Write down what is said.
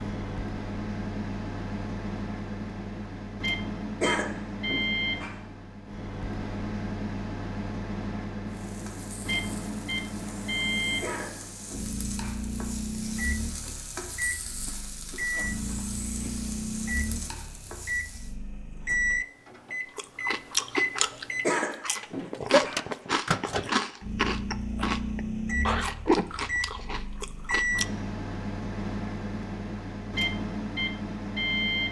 (no speech)